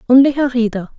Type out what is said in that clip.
und Lecherrieder.